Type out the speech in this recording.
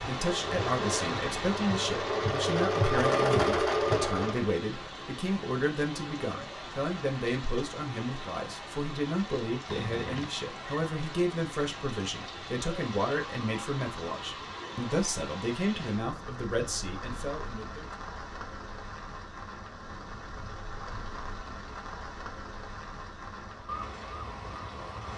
They touched at Argosy, expecting the ship, but she not appearing in the time they waited, the king ordered them to be gone, telling them they imposed on him with lies, for he did not believe they had any ship. However, he gave them fresh provision. They took in water and made for Methelage. And thus settled, they came to the mouth of the Red Sea and fell in with their